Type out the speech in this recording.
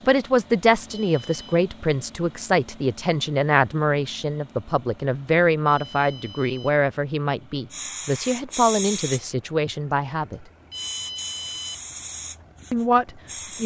But it was the destiny of this great prince to excite the attention and admiration of the public in a very modified degree wherever he might be. Monsieur had fallen into this situation by habit.